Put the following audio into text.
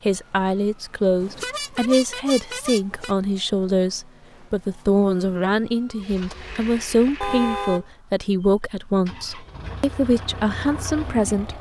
His eyelids closed, and his head sank on his shoulders, but the thorns ran into him and were so painful that he woke at once. Gave the witch a handsome present